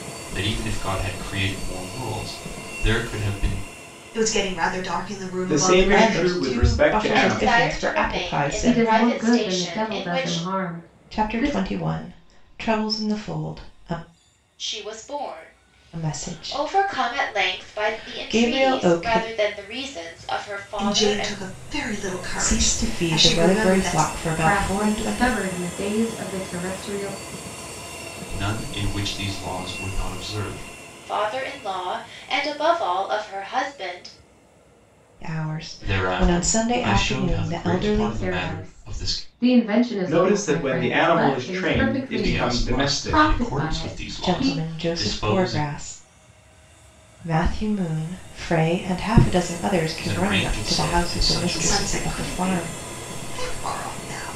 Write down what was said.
that even if God had created more worlds, there could have been... It was getting rather dark in the room. The same is true with respect to Adam. Desire for apple pie in a private station in which... harm. Chapter 21. Troubles in the Fold. She was born. A message. Overcome at length by the entreaties rather than the reasons of her father and Jane took a very little courage. Ceased to feed the Weatherbury flock for about 400 discovered in the days of the terrestrial... None in which these laws were not observed. Father-in-law, and above all of her husband. Hours. Thereafter, when on Sunday afternoon the elderly the invention is notice that when the animal is trained, it becomes domestic. In accordance with these laws, Gentleman Joseph Poorgrass, Matthew Moon, Frey, and half a dozen others came running up to the houses and mistresses of the farm.